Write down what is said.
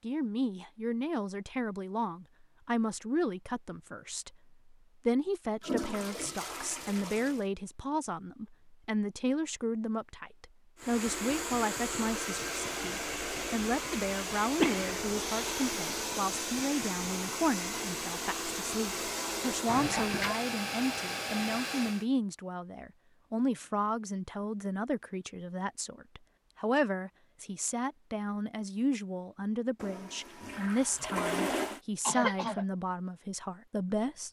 Dear me, your nails are terribly long. I must really cut them first." Then he fetched a pair of stocks, and the bear laid his paws on them, and the tailor screwed them up tight. "Now just wait while I fetch my scissors," said he, and let the bear growl and wear to his heart's content, whilst he lay down in the corner and fell fast asleep. The swamps are wide and empty, and no human beings dwell there, only frogs and toads and other creatures of that sort. However, he sat down as usual under the bridge, and this time he sighed from the bottom of his heart. The best